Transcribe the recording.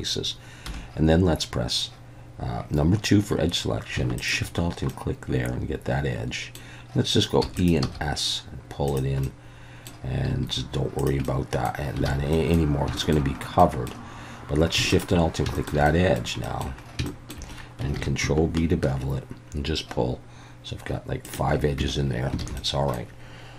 And then let's press number 2 for edge selection and Shift-Alt and click there and get that edge. Let's just go E and S and pull it in, and just don't worry about that anymore. It's going to be covered. But let's Shift and Alt and click that edge now, and Control B to bevel it and just pull. So I've got like 5 edges in there. That's all right.